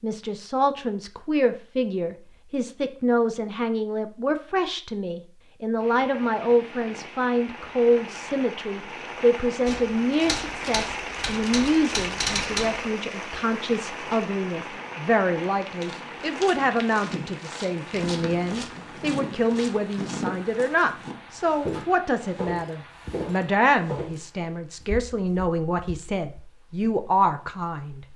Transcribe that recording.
Mr. Saltram's queer figure, his thick nose and hanging lip, were fresh to me. In the light of my old friend's fine, cold symmetry, they presented mere success in the musing as the refuge of conscious ugliness. Very likely. It would have amounted to the same thing in the end. They would kill me whether you signed it or not. So what does it matter? Madame, he stammered, scarcely knowing what he said, you are kind.